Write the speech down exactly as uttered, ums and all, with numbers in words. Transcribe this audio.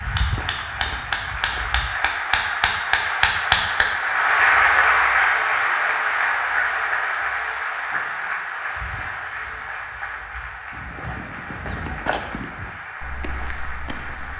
(no speech)